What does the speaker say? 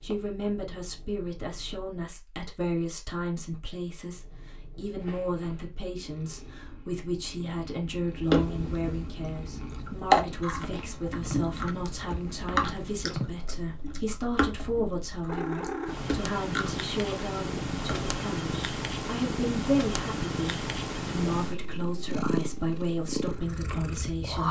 She remembered her spirit as shown at various times and places, even more than the patience with which she had endured long and wearing cares. Margaret was vexed with herself for not having timed her visit better. He started forwards, however, to hand Mrs. Shaw down to the carriage. "I have been very happy, dear." Margaret closed her eyes by way of stopping the conversation.